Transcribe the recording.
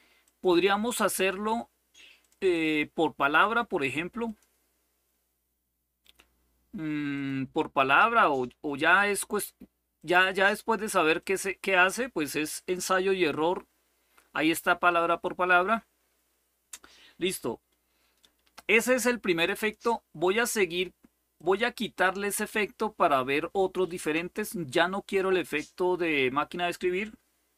Podríamos hacerlo por palabra, por ejemplo. Por palabra o ya es ya después de saber qué hace, pues es ensayo y error. Ahí está palabra por palabra. Listo. Ese es el primer efecto. Voy a quitarle ese efecto para ver otros diferentes. Ya no quiero el efecto de máquina de escribir.